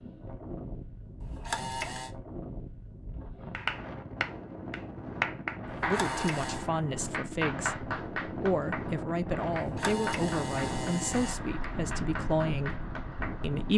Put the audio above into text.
Little too much fondness for figs. Or, if ripe at all, they were overripe and so sweet as to be cloying.